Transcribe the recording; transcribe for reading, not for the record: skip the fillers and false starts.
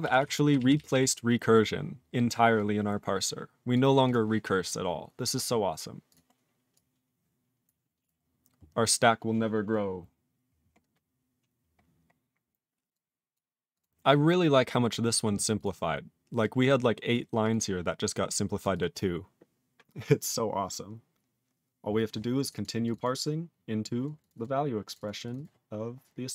actually replaced recursion entirely in our parser. We no longer recurse at all. This is so awesome. Our stack will never grow. I really like how much this one simplified. Like, we had like 8 lines here that just got simplified to 2. It's so awesome. All we have to do is continue parsing into the value expression of the